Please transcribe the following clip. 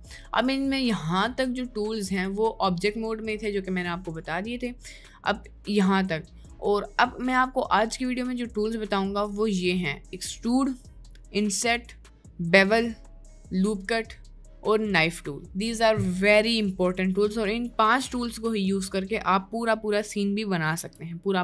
अब इनमें यहाँ तक जो टूल्स हैं वो ऑब्जेक्ट मोड में थे, जो कि मैंने आपको बता दिए थे अब यहाँ तक। और अब मैं आपको आज की वीडियो में जो टूल्स बताऊँगा वो ये हैं: एक्सट्रूड, इंसेट, बेवल, लूप कट और knife tool. These are very important tools और इन 5 टूल्स को यूज़ करके आप पूरा सीन भी बना सकते हैं, पूरा